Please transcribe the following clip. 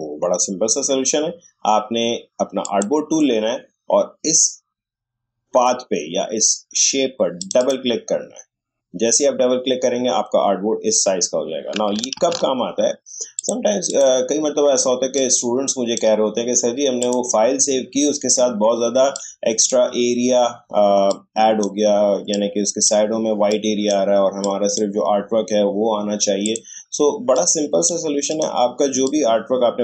बड़ा सिंपल सा सोल्यूशन है। आपने अपना आर्टबोर्ड टूल लेना है और इस पाथ पे या इस शेप पर डबल क्लिक करना है। जैसे आप डबल क्लिक करेंगे आपका आर्टबोर्ड इस साइज का हो जाएगा ना। ये कब काम आता है? समटाइम्स कई मतलब ऐसा होता है कि स्टूडेंट्स मुझे कह रहे होते हैं कि सर जी हमने वो फाइल सेव की, उसके साथ बहुत ज़्यादा एक्स्ट्रा एरिया ऐड हो गया, यानी कि उसके साइडों में वाइट एरिया आ रहा है और हमारा सिर्फ जो आर्टवर्क है वो आना चाहिए। सो बड़ा सिंपल सा सोल्यूशन है। आपका जो भी आर्टवर्क आपने